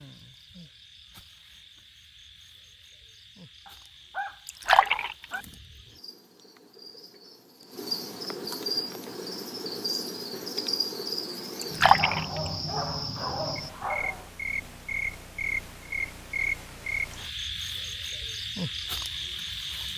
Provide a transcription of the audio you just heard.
(no speech)